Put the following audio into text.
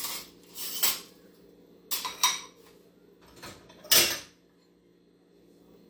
(no speech)